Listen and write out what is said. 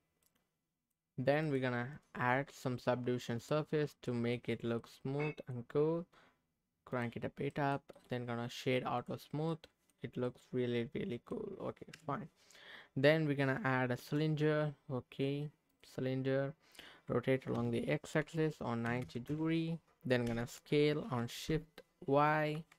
Then we're gonna add some subdivision surface to make it look smooth and cool. Crank it a bit up, then gonna shade auto smooth. It looks really cool. Okay, fine. Then we're gonna add a cylinder. Okay, cylinder, rotate along the x-axis on 90 degree, then gonna scale on shift Y,